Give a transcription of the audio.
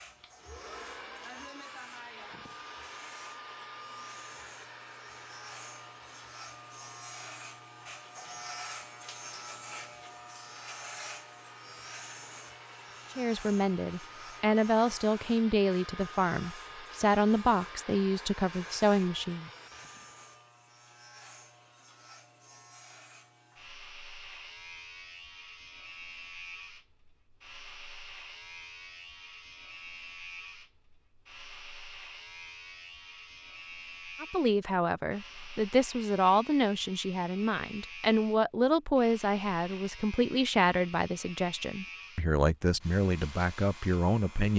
Hazme metahaya. Chairs were mended. Annabelle still came daily to the farm, sat on the box they used to cover the sewing machine. I don't believe, however, that this was at all the notion she had in mind, and what little poise I had was completely shattered by the suggestion. You're like this merely to back up your own opinion.